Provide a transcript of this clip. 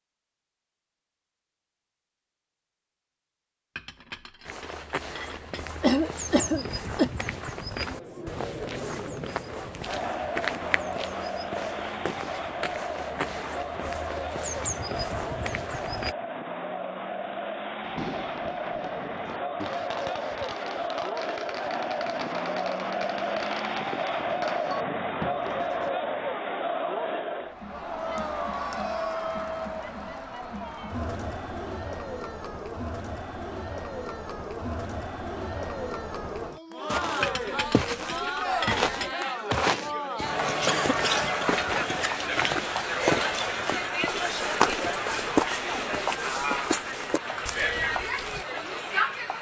(no speech)